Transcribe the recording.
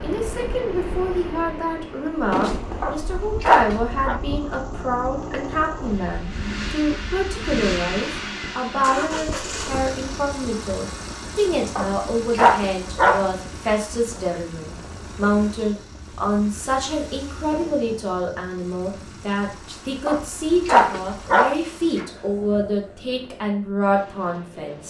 In a second before he heard that remark, Mr. Hoopdriver had been a proud and happy man, to particularize a baronet's hair incognito. Looking at her over the hedge was Festus Delano, mounted on such an incredibly tall animal that he could see to her very feet over the thick and broad thorn fence.